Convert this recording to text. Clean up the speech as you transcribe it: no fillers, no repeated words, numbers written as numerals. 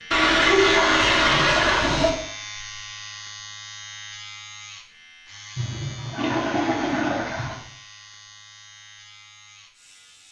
(no speech)